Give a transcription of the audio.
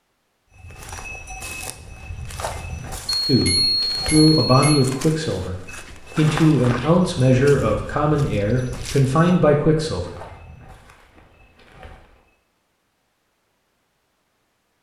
2. Through a body of quicksilver, into an ounce measure of common air confined by quicksilver.